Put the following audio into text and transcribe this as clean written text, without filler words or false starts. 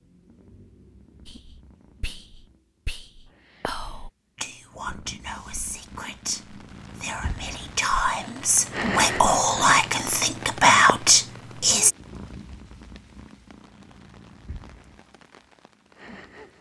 Oh. Do you want to know a secret? There are many times where all I can think about is...